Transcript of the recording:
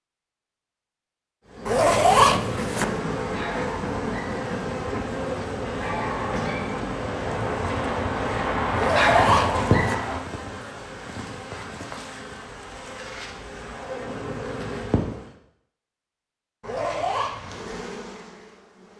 (no speech)